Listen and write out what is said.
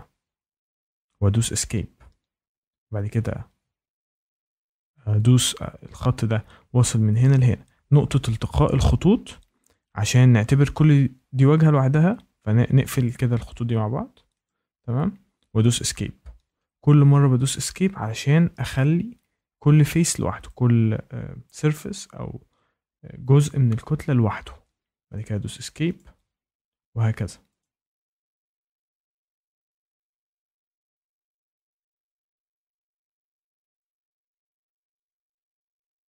وادوس اسكيب. بعد كده ادوس الخط ده واصل من هنا لهنا، نقطة التقاء الخطوط عشان نعتبر كل دي واجهة لوحدها، فنقفل كده الخطوط دي مع بعض. تمام، وادوس اسكيب. كل مرة بدوس اسكيب علشان اخلي كل فيس لوحده، كل سيرفيس او جزء من الكتلة لوحده. بعد كده ادوس اسكيب وهكذا.